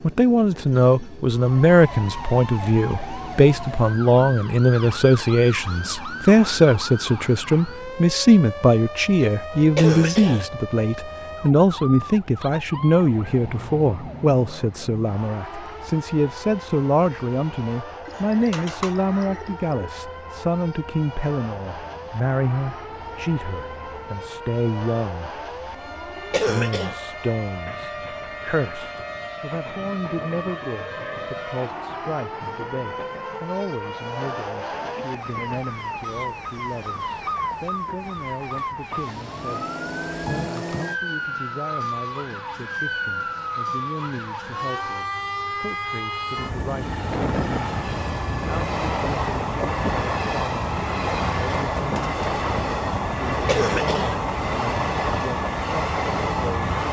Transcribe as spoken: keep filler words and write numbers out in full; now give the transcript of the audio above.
What they wanted to know was an American's point of view, based upon long and intimate associations. "Fair sir," said Sir Tristram, "meseemeth by your cheer ye have been diseased but late, and also methinketh I should know you heretofore." "Well," said Sir Lamorak, "since ye have said so largely unto me, my name is Sir Lamorak de Galis, son unto King Pellinore. Marry her, cheat her, and stay young." Green stones, cursed, for that horn did never good, but caused strife and debate, and always in her days she had been an enemy to all true lovers. Then Gouvernail went to the king and said, "Sir, I come to you to desire my lord Sir Tristram as in your need to help you. Poetry sitteth aright between us. Now he is also engaged by his father, and though he attempts to stop him, he is so strong and strong, yet suffering the blows